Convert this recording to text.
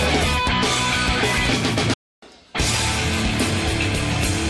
(no speech)